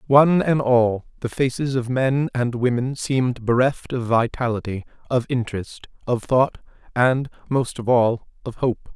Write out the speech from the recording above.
One and all, the faces of men and women seemed bereft of vitality, of interest, of thought, and, most of all, of hope.